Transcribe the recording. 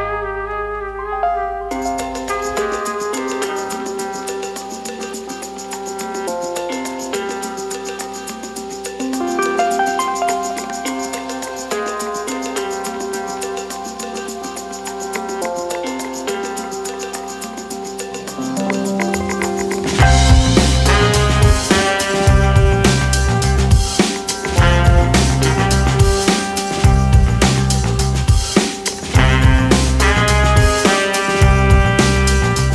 (no speech)